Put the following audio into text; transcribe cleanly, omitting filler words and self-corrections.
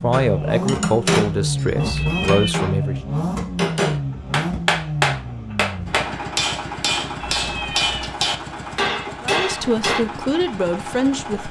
cry of agricultural distress rose from every... Rise to a secluded road fringed with